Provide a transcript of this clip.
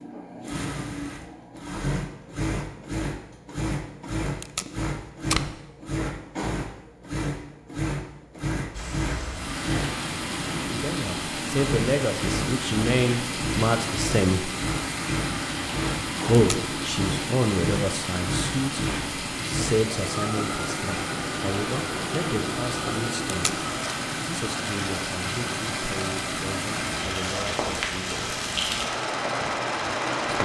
Save the legacies which remain much the same. Oh, she's on whatever sign suits her. Saves assignment as well. However, let the past instance. This is previous and this is